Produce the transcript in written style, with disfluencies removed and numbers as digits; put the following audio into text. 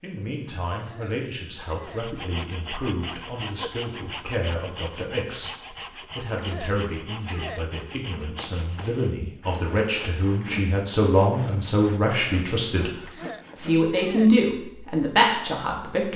In the meantime, her ladyship's health rapidly improved under the skilful care of Dr. X. It had been terribly injured by the ignorance and villainy of the wretch to whom she had so long and so rashly trusted. See what they can do, and the best shall have the victory.